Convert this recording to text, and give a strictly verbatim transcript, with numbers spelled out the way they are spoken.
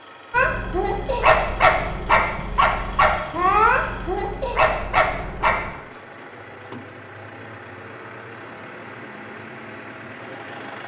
(no speech)